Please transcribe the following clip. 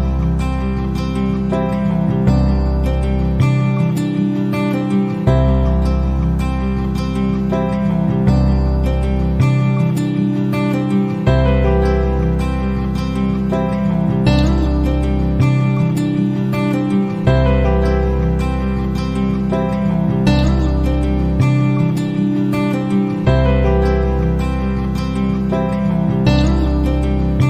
(no speech)